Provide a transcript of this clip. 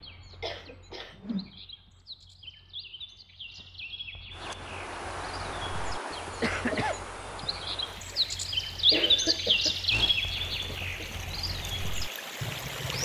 (no speech)